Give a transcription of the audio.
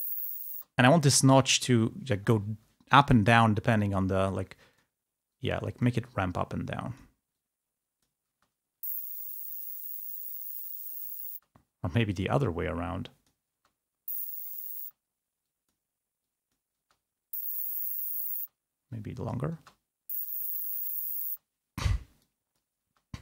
And I want this notch to like go up and down depending on the like make it ramp up and down. Or maybe the other way around. Maybe longer.